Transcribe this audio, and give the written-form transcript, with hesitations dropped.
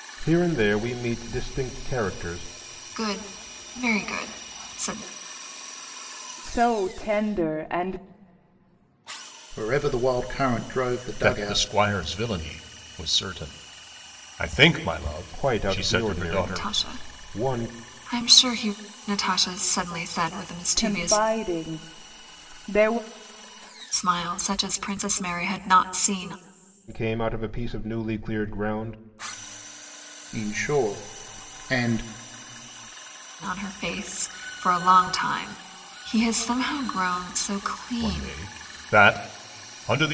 Here and there we meet distinct characters. Good, very good. So tender and... Wherever the wild current drove the dugout... That the squire's villainy was certain. I think, my love, quite out she said to her daughter. Natasha. One... I'm sure he... Natasha suddenly said with a mischievous... Confiding. There was... smile such as Princess Mary had not seen. Came out of a piece of newly cleared ground. In short, and... on her face, for a long time, he has somehow grown so clean. One day, that, under the